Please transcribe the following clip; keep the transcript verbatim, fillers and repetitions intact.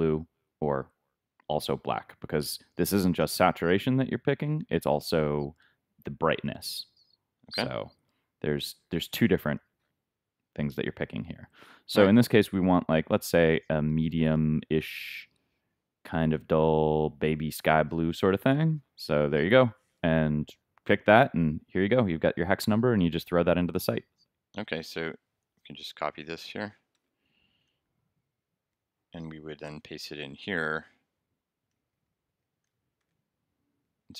blue or also black, because this isn't just saturation that you're picking, it's also the brightness. Okay. So there's there's two different things that you're picking here. So right. in this case, we want, like, let's say a medium-ish kind of dull baby sky blue sort of thing. So there you go. And pick that, and here you go. You've got your hex number, and you just throw that into the site. Okay, so you can just copy this here. And we would then paste it in here. And